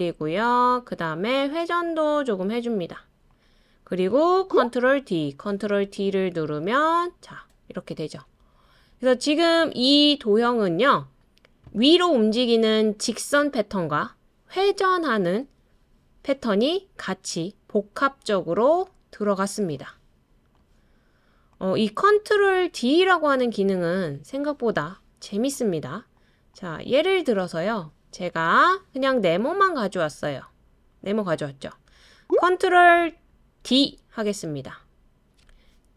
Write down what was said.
그리고요. 그 다음에 회전도 조금 해줍니다. 그리고 컨트롤 D를 누르면 자 이렇게 되죠. 그래서 지금 이 도형은요. 위로 움직이는 직선 패턴과 회전하는 패턴이 같이 복합적으로 들어갔습니다. 이 컨트롤 D라고 하는 기능은 생각보다 재밌습니다. 자, 예를 들어서요. 제가 그냥 네모만 가져왔어요. 네모 가져왔죠. 컨트롤 D 하겠습니다.